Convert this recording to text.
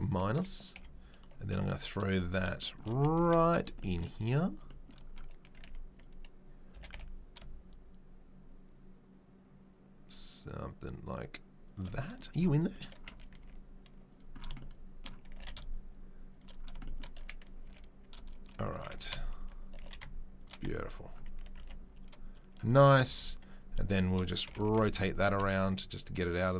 minus, and then I'm going to throw that right in here. Something like that. Are you in there? All right. Beautiful. Nice. And then we'll just rotate that around just to get it out